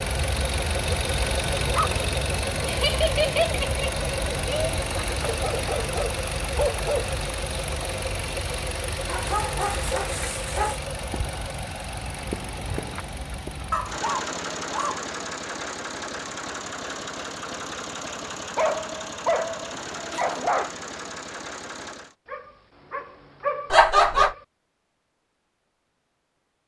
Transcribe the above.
(no speech)